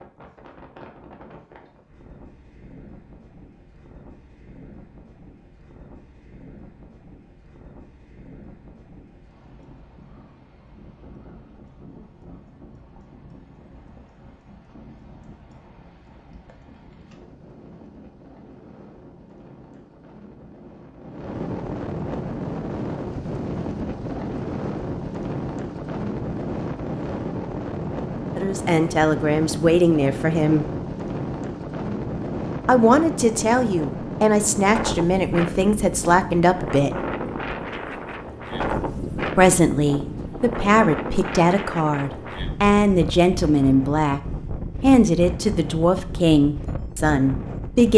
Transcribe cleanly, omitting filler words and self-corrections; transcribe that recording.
And telegrams waiting there for him. I wanted to tell you, and I snatched a minute when things had slackened up a bit. Presently, the parrot picked out a card, and the gentleman in black handed it to the Dwarf King's son,